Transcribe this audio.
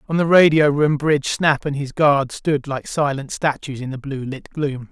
On the radio room bridge, Snap and his guard stood like silent statues in the blue-lit gloom.